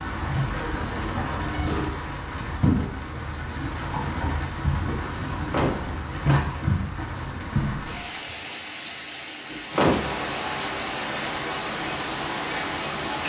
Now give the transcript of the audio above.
(no speech)